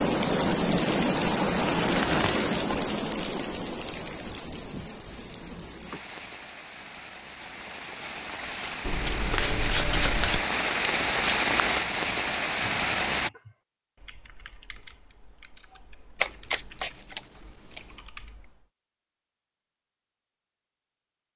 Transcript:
(no speech)